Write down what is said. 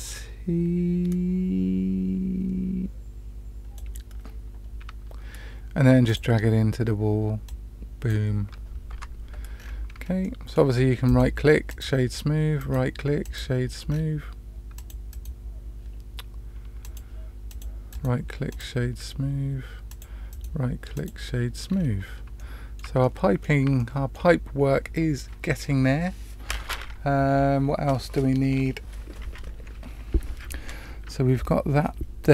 see. And then just drag it into the wall. Boom. Okay, so obviously you can right click, shade smooth, right click, shade smooth. Right click, shade smooth, right click, shade smooth. So our pipe work is getting there. What else do we need? So we've got that